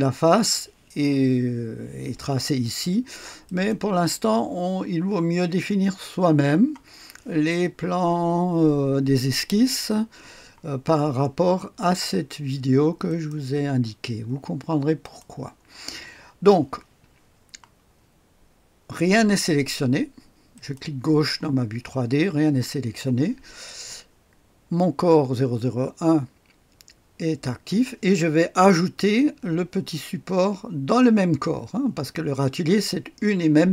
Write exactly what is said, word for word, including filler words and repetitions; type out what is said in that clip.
La face est, est tracée ici, mais pour l'instant, il vaut mieux définir soi-même les plans euh, des esquisses euh, par rapport à cette vidéo que je vous ai indiquée. Vous comprendrez pourquoi. Donc, rien n'est sélectionné. Je clique gauche dans ma vue trois D, rien n'est sélectionné. Mon corps zéro zéro un est actif et je vais ajouter le petit support dans le même corps, hein, parce que le râtelier c'est une et même